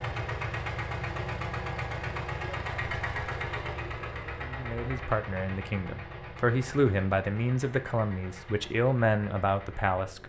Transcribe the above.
He made his partner in the kingdom, for he slew him by the means of the calumnies which ill men about the palace